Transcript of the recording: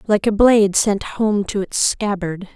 like a blade sent home to its scabbard.